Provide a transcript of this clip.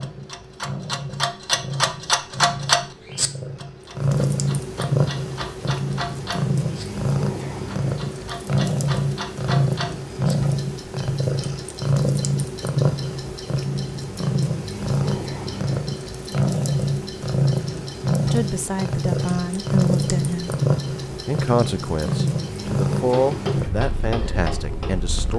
Beside the Dauphin and looked at him. In consequence, to the full of that fantastic and distorted